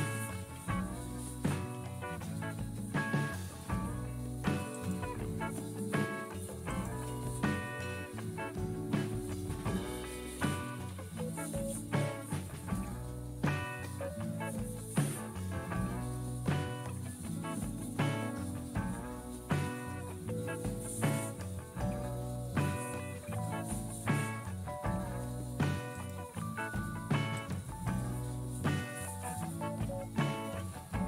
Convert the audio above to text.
(no speech)